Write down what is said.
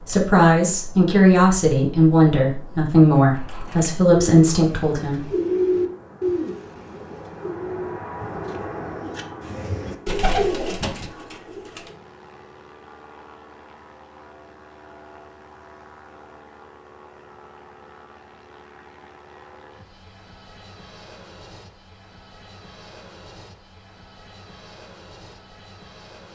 Surprise and curiosity and wonder, nothing more, as Philip's instinct told him.